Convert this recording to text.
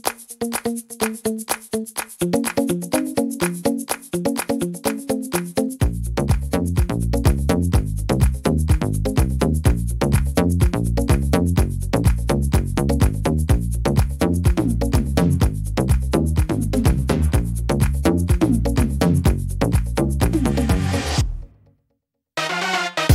(no speech)